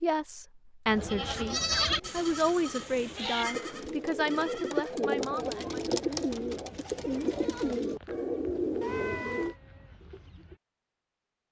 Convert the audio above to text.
"Yes," answered she. "I was always afraid to die, because I must have left my mama."